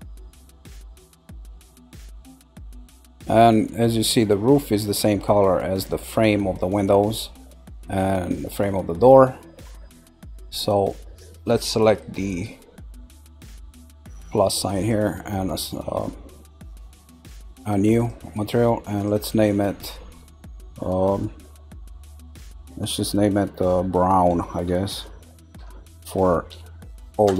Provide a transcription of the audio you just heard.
And as you see, the roof is the same color as the frame of the windows and the frame of the door. So let's select the plus sign here and a new material, and let's name it let's just name it brown, I guess, for all